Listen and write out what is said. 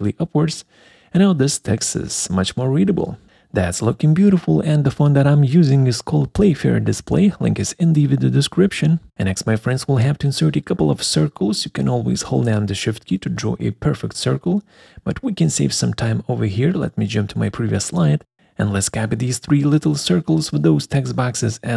vertically upwards, and now this text is much more readable. That's looking beautiful, and the font that I'm using is called Playfair Display. Link is in the video description. And next, my friends, we'll have to insert a couple of circles. You can always hold down the Shift key to draw a perfect circle, but we can save some time over here. Let me jump to my previous slide, and let's copy these 3 little circles with those text boxes